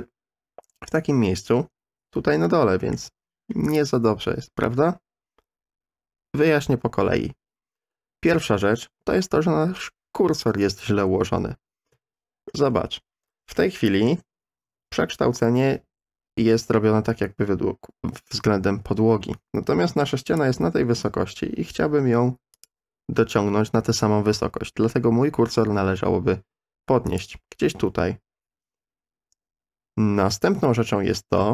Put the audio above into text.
w takim miejscu, tutaj na dole, więc nie za dobrze jest, prawda? Wyjaśnię po kolei. Pierwsza rzecz to jest to, że nasz kursor jest źle ułożony. Zobacz, w tej chwili przekształcenie jest robione tak jakby względem podłogi. Natomiast nasza ściana jest na tej wysokości i chciałbym ją dociągnąć na tę samą wysokość. Dlatego mój kursor należałoby podnieść gdzieś tutaj. Następną rzeczą jest to,